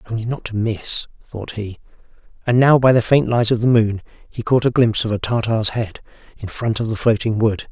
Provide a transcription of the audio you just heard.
Only not to miss, thought he. And now by the faint light of the moon he caught a glimpse of a Tartar's head in front of the floating wood,